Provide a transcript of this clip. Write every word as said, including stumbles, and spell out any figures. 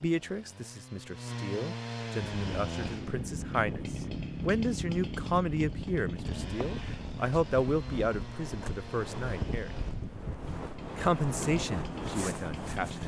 Beatrix, this is Mister Steele, gentleman usher to the Princess Highness. When does your new comedy appear, Mister Steele? I hope thou wilt be out of prison for the first night, Harry. Compensation, she went on passionately.